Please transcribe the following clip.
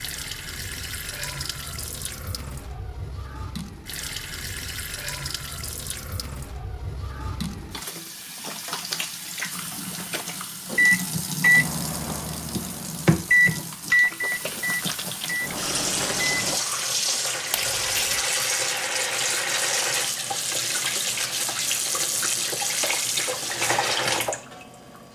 (no speech)